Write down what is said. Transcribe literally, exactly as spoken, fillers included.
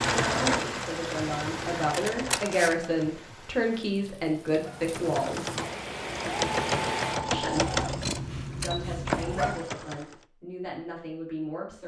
A governor, a garrison, turnkeys, and good thick walls. Young has trained by discipline, knew that nothing would be more absurd